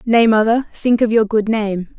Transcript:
Nay, mother, think of your good name.